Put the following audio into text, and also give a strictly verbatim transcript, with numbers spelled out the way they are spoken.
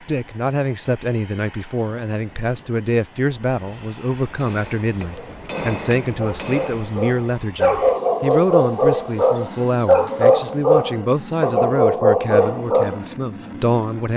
Dick, not having slept any the night before and having passed through a day of fierce battle, was overcome after midnight, and sank into a sleep that was mere lethargy. He rode on briskly for a full hour, anxiously watching both sides of the road for a cabin or cabin smoke. Dawn would